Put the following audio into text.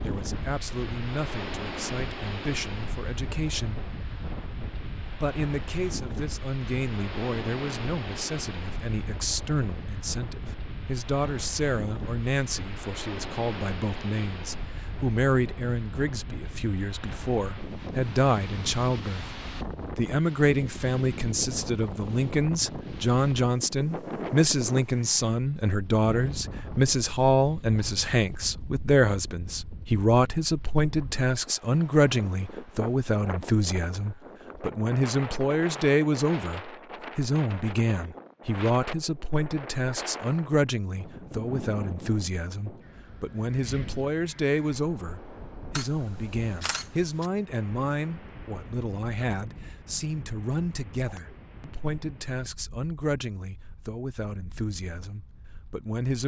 There was absolutely nothing to excite ambition for education. But in the case of this ungainly boy, there was no necessity of any external incentive. His daughter Sarah, or Nancy, for she was called by both names, who married Aaron Grigsby a few years before, had died in childbirth. The emigrating family consisted of the Lincolns, John Johnston, Mrs. Lincoln's son and her daughters, Mrs. Hall and Mrs. Hanks, with their husbands. He wrought his appointed tasks ungrudgingly, though without enthusiasm. But when his employer's day was over, his own began. He wrought his appointed tasks ungrudgingly, though without enthusiasm. But when his employer's day was over, his own began. His mind and mine, what little I had, seemed to run together. Appointed tasks ungrudgingly, though without enthusiasm. But when his